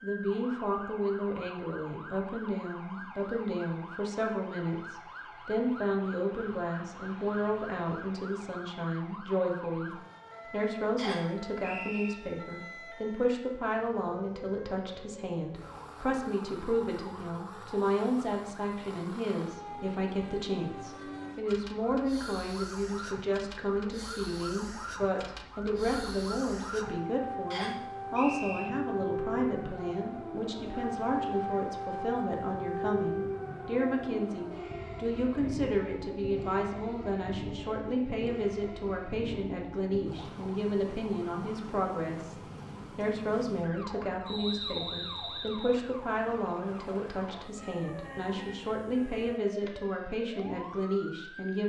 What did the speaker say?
The bee fought the window angrily, up and down, for several minutes, then found the open glass and whirled out into the sunshine, joyfully. Nurse Rosemary took out the newspaper, then pushed the pile along until it touched his hand. Trust me to prove it to him, to my own satisfaction and his, if I get the chance. It is more than kind of you to suggest coming to see me, and the breath of the moors would be good for me. Also, I have a little private plan, which depends largely for its fulfillment on your coming. Dear Mackenzie, do you consider it to be advisable that I should shortly pay a visit to our patient at Gleneesh and give an opinion on his progress? Nurse Rosemary took out the newspaper, then pushed the pile along until it touched his hand. I should shortly pay a visit to our patient at Gleneesh and give